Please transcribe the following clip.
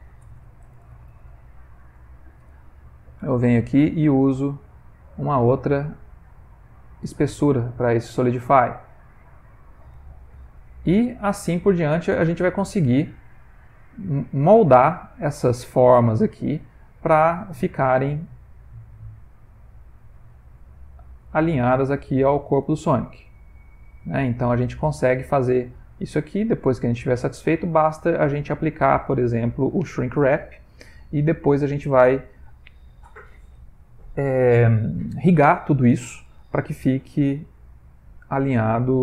Eu venho aqui e uso uma outra espessura para esse Solidify. E assim por diante a gente vai conseguir moldar essas formas aqui para ficarem alinhadas aqui ao corpo do Sonic. Então a gente consegue fazer isso aqui, depois que a gente estiver satisfeito, basta a gente aplicar, por exemplo, o Shrink Wrap e depois a gente vai rigar tudo isso para que fique alinhado